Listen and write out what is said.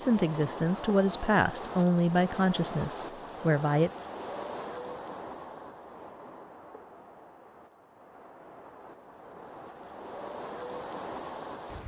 present existence to what is past only by consciousness, whereby it